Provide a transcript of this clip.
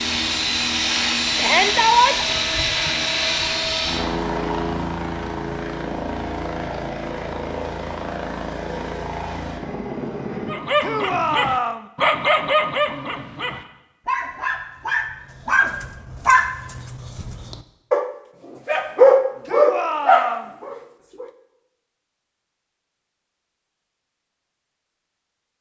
10,000?